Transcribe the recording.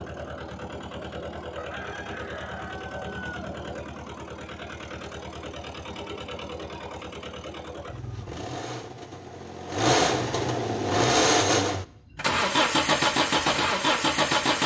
(no speech)